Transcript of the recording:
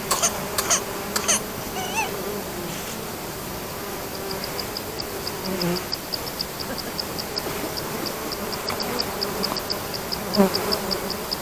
(no speech)